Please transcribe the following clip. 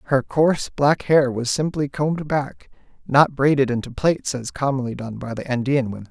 Her coarse black hair was simply combed back, not braided into plaits as commonly done by the Andean women.